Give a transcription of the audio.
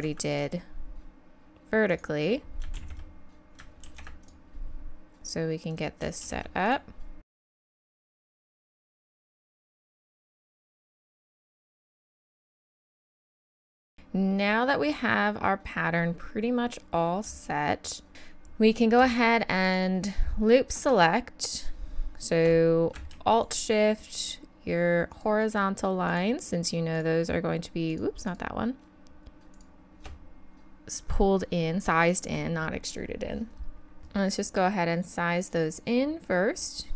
already did vertically. So we can get this set up. Now that we have our pattern pretty much all set, we can go ahead and loop select. So Alt Shift your horizontal lines, since you know those are going to be, oops, not that one. It's pulled in, sized in, not extruded in. Let's just go ahead and size those in first.